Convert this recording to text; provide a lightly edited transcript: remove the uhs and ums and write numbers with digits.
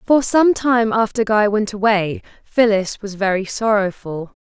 For some time after Guy went away, Phyllis was very sorrowful.